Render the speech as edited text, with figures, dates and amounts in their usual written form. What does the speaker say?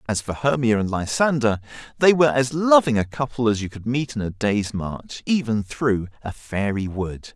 As for Hermia and Lysander, they were as loving a couple as you could meet in a day's march, even through a fairy wood.